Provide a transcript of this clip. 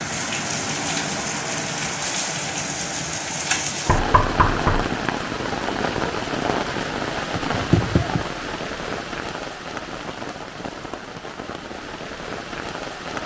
(no speech)